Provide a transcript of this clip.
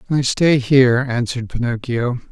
"I stay here," answered Pinocchio.